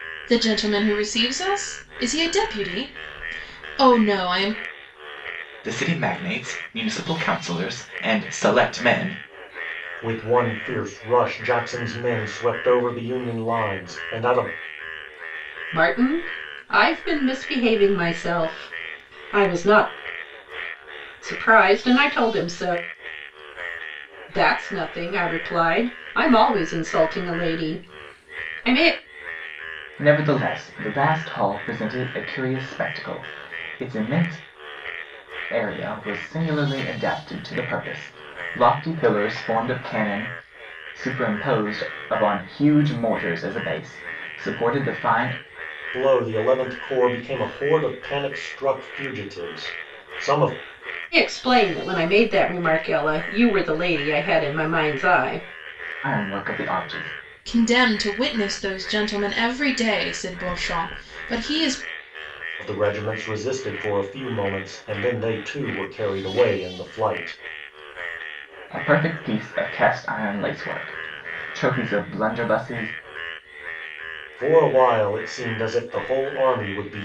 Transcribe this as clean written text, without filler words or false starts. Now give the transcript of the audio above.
The gentleman who receives us? Is he a deputy? Oh no, I am... The city magnates, municipal councilors, and select men. With one fierce rush, Jackson's men swept over the Union lines, and out of... Martin, I've been misbehaving myself. I was not surprised, and I told him so. That's nothing, I replied. I'm always insulting a lady. I may... Nevertheless, the vast hall presented a curious spectacle. Its immense area was singularly adapted to the purpose. Lofty pillars formed of cannon, superimposed upon huge mortars as a base, supported the fine... Below, the 11th Corps became a horde of panic-struck fugitives. Some of... Explain that when I made that remark, Ella, you were the lady I had in my mind's eye. Ironwork of the arches. Condemned to witness those gentlemen every day, said Beauchamp, but he is... The regiments resisted for a few moments, and then they too were carried away in the flight. A perfect piece of cast-iron lacework. Trophies of blunderbusses. For a while it seemed as if the whole army would be